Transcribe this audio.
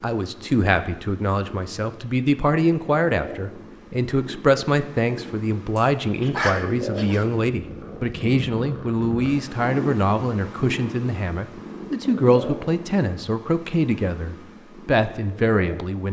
I was too happy to acknowledge myself to be the party inquired after, and to express my thanks for the obliging inquiries of the young lady. But occasionally, when Louise tired of her novel and her cushions in the hammock, the two girls would play tennis or croquet together. Beth invariably went